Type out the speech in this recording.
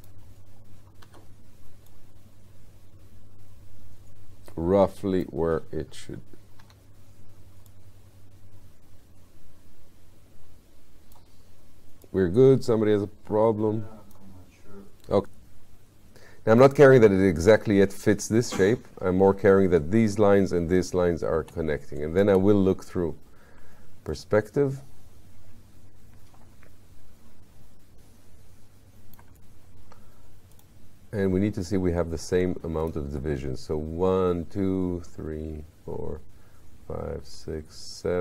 roughly where it should be. We're good. Somebody has a problem. Okay. Now I'm not caring that it exactly yet fits this shape. I'm more caring that these lines and these lines are connecting. And then I will look through perspective. And we need to see we have the same amount of divisions. So 1, 2, 3, 4, 5, 6, 7.